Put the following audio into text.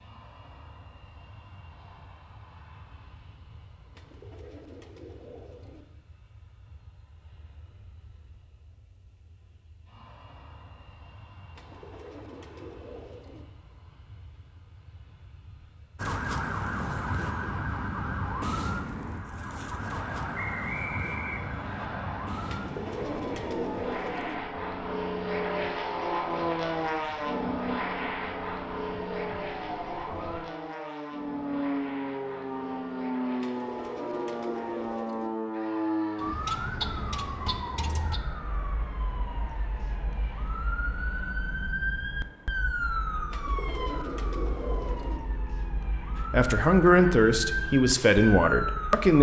After hunger and thirst, he was fed and watered.